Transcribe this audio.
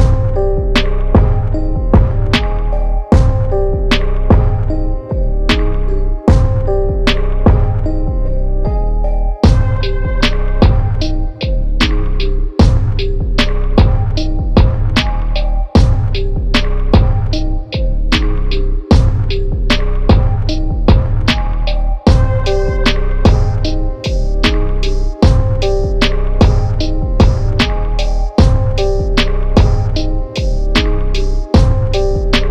(no speech)